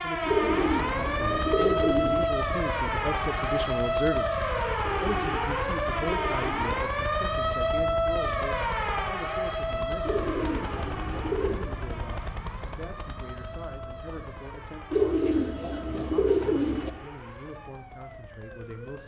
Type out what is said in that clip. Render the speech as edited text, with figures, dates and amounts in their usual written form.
Today's religions or tendency to upset traditional observances. Atheism is the sympathetic idea of constructing gigantic worlds where all the forces momentum exist in one invisible law, vastly greater size than ever before attempted. Ultimately, the possibility that any uniform concentrate was a most